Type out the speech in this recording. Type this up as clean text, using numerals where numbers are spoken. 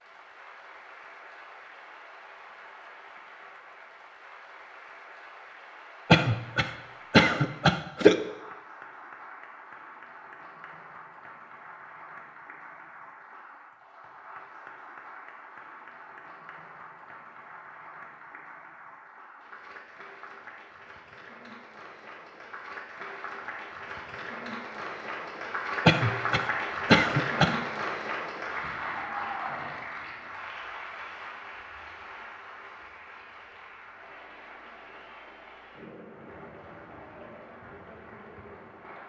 (no speech)